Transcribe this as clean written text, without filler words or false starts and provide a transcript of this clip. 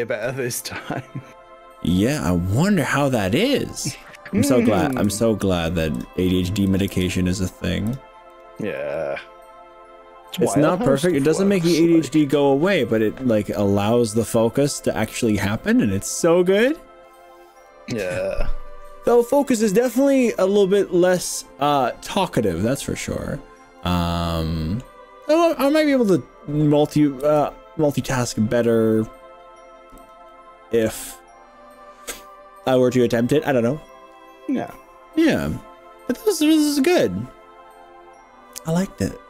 better this time. Yeah, I wonder how that is. I'm so glad. I'm so glad that ADHD medication is a thing. Yeah. It's not perfect. It doesn't make the ADHD go away, but it like allows the focus to actually happen, and it's so good. Yeah. Though focus is definitely a little bit less talkative, that's for sure. I might be able to multitask better if I were to attempt it. I don't know. Yeah. Yeah. But this is good. I liked it.